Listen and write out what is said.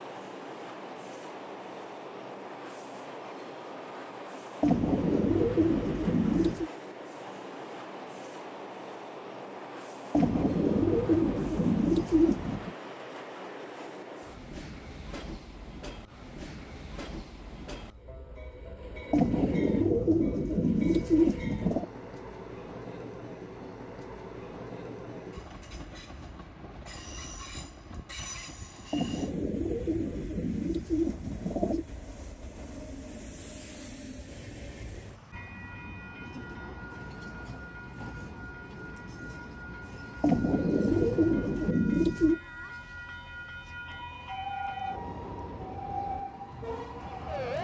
(no speech)